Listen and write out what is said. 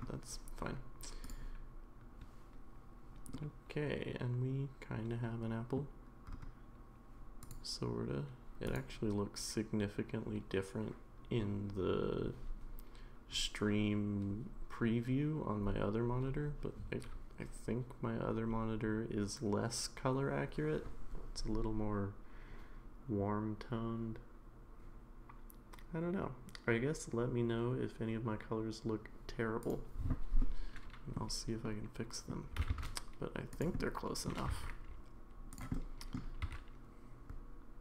that's fine. Okay, and we kind of have an apple. Sorta. It actually looks significantly different in the stream preview on my other monitor, but I think my other monitor is less color accurate. It's a little more warm toned. I don't know. I guess let me know if any of my colors look terrible. And I'll see if I can fix them. But I think they're close enough.